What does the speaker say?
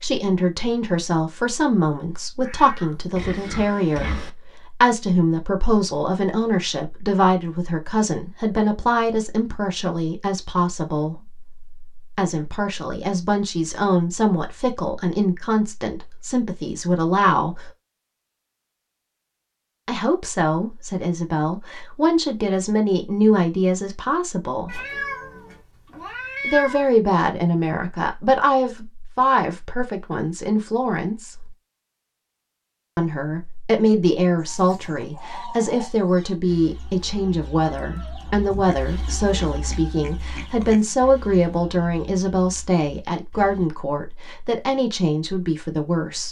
She entertained herself for some moments with talking to the little terrier, as to whom the proposal of an ownership divided with her cousin had been applied as impartially as possible. As impartially as Bunchy's own somewhat fickle and inconstant sympathies would allow. "I hope so," said Isabel. "One should get as many new ideas as possible." "They're very bad in America, but I've 5 perfect ones in Florence." On her, it made the air sultry, as if there were to be a change of weather, and the weather, socially speaking, had been so agreeable during Isabel's stay at Gardencourt that any change would be for the worse.